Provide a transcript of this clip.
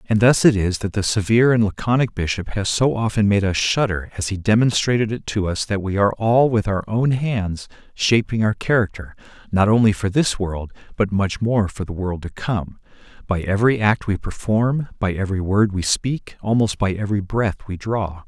And thus it is that the severe and laconic bishop has so often made us shudder as he demonstrated it to us that we are all with our own hands shaping our character, not only for this world, but much more for the world to come. By every act we perform, by every word we speak, almost by every breath we draw.